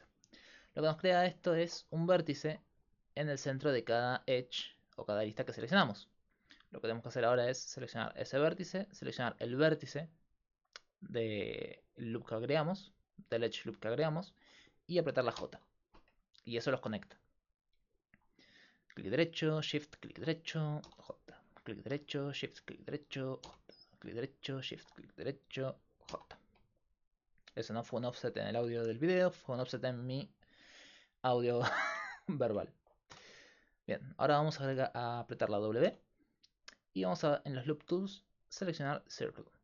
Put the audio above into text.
Lo que nos crea esto es un vértice en el centro de cada edge o cada arista que seleccionamos. Lo que tenemos que hacer ahora es seleccionar ese vértice, seleccionar el vértice del loop que agregamos, del edge loop que agregamos, y apretar la J. Y eso los conecta. Clic derecho, shift, clic derecho, J. Clic derecho, shift, clic derecho, J. Clic derecho, shift, clic derecho, J. Eso no fue un offset en el audio del video, fue un offset en mi audio verbal. Bien, ahora vamos a apretar la W y vamos a, en los Loop Tools, seleccionar Circle.